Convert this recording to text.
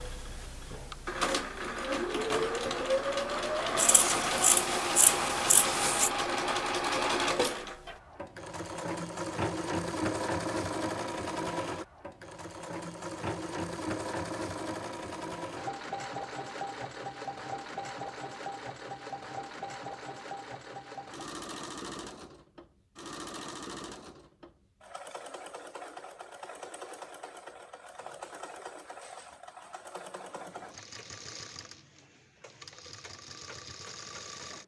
(no speech)